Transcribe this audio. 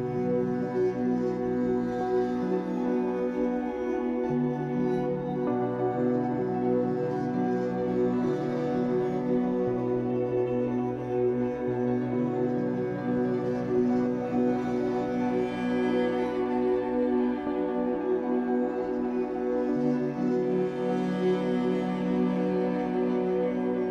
(no speech)